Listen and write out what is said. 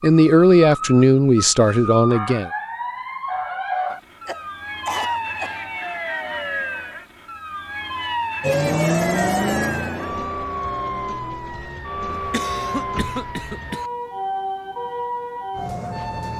In the early afternoon, we started on again.